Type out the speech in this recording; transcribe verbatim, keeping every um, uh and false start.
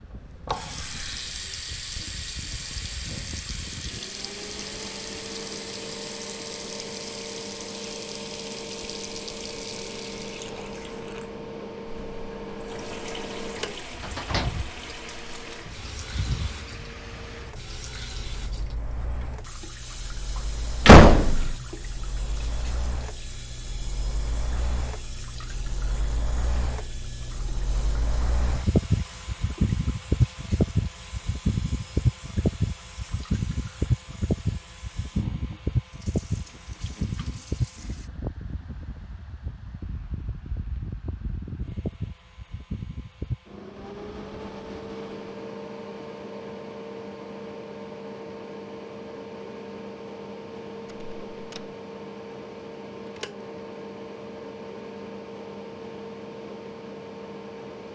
(no speech)